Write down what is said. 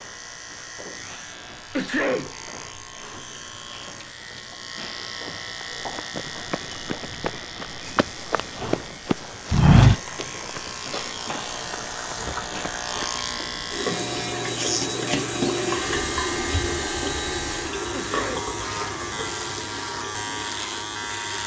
(no speech)